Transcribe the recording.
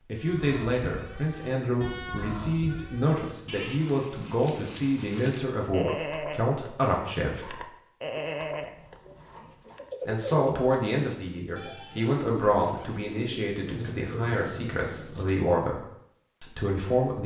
A few days later, Prince Andrew received notice that he was to go to see the Minister of War, Count Arakchev. And so, toward the end of the year, he went abroad to be initiated into the higher secrets of the order, to inform